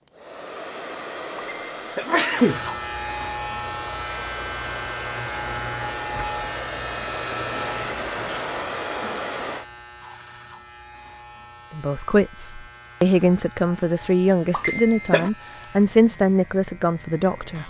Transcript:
Both quits. Higgins had come for the three youngest at dinner time, and since then Nicholas had gone for the doctor.